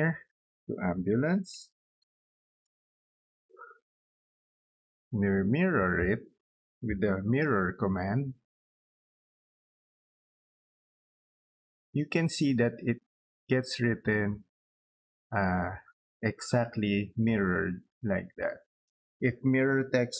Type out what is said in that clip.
to ambulance. We mirror it with the mirror command. You can see that it gets written exactly mirrored like that. If mirror text